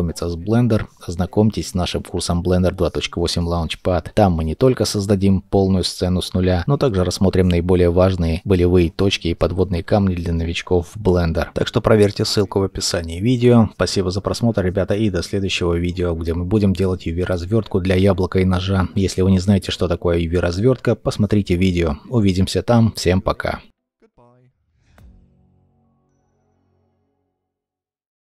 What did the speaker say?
с Blender, ознакомьтесь с нашим курсом Blender 2.8 Launchpad. Там мы не только создадим полную сцену с нуля, но также рассмотрим наиболее важные болевые точки и подводные камни для новичков в Blender. Так что проверьте ссылку в описании видео. Спасибо за просмотр, ребята, и до следующего видео, где мы будем делать UV-развертку для яблока и ножа. Если вы не знаете, что такое UV-развертка, посмотрите видео. Увидимся там. Всем пока.